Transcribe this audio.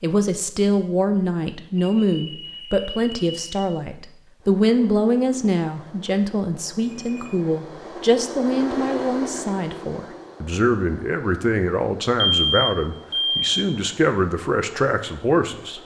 It was a still, warm night, no moon, but plenty of starlight. The wind blowing as now, gentle and sweet and cool, just the wind my one sighed for. Observing everything at all times about him, he soon discovered the fresh tracks of horses.